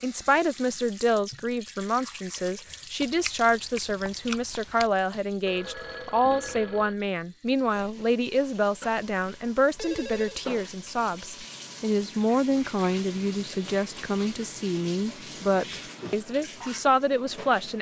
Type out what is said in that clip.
In spite of Mr. Dill's grieved remonstrances, she discharged the servants whom Mr. Carlyle had engaged, all save one man. Meanwhile Lady Isabel sat down and burst into bitter tears and sobs. "It is more than kind of you to suggest coming to see me, but..." He saw that it was flushed and